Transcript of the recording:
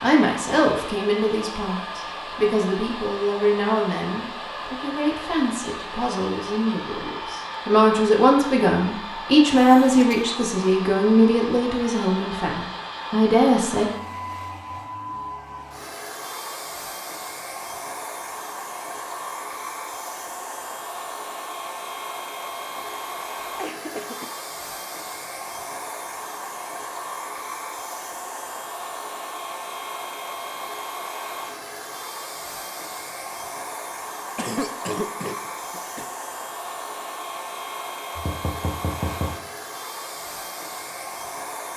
I myself came into these parts because the people every now and then took a great fancy to puzzles and riddles. The march was at once begun, each man as he reached the city going immediately to his home and family. I dare say